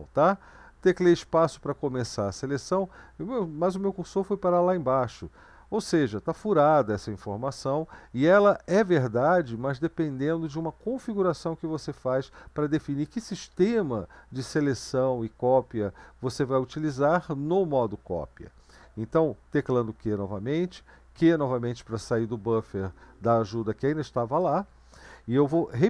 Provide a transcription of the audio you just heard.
tá? Teclei espaço para começar a seleção, mas o meu cursor foi para lá embaixo. Ou seja, está furada essa informação e ela é verdade, mas dependendo de uma configuração que você faz para definir que sistema de seleção e cópia você vai utilizar no modo cópia. Então, teclando Q novamente para sair do buffer da ajuda que ainda estava lá. E eu vou